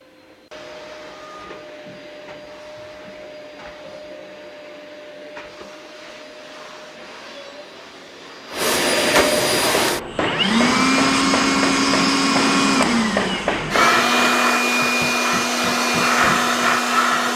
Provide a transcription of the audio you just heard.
(no speech)